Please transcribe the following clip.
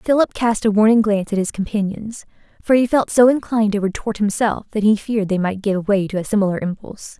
Philip cast a warning glance at his companions, for he felt so inclined to retort himself that he feared they might give way to a similar impulse.